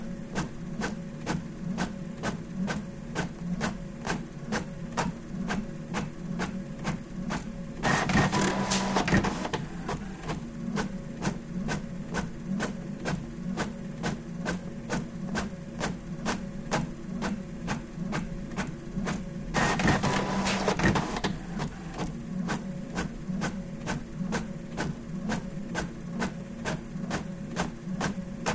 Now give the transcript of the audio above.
(no speech)